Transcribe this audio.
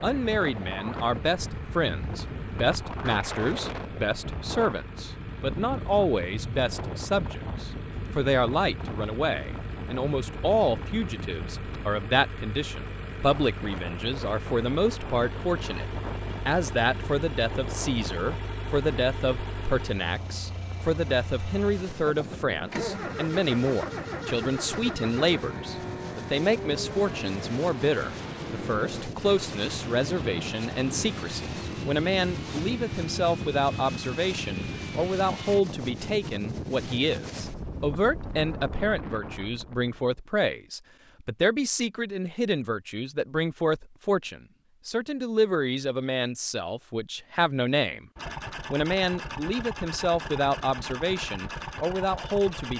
Unmarried men are best friends, best masters, best servants, but not always best subjects, for they are light to run away, and almost all fugitives are of that condition. Public revenges are for the most part fortunate, as that for the death of Caesar, for the death of Pertinax, for the death of Henry III of France, and many more. Children sweeten labors, but they make misfortunes more bitter. The first, closeness, reservation, and secrecy. When a man leaveth himself without observation, or without hold to be taken what he is. Overt and apparent virtues bring forth praise, but there be secret and hidden virtues that bring forth fortune. Certain deliveries of a man's self which have no name. When a man leaveth himself without observation, or without hold to be